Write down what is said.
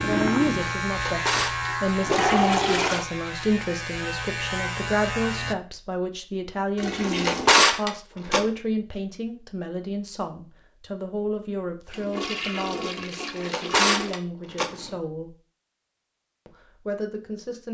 when the music was not there, and Mr. Symonds gives us a most interesting description of the gradual steps by which the Italian genius passed from poetry and painting to melody and song, till the whole of Europe thrills with the marvel and mystery of this new language of the soul. Whether the consistent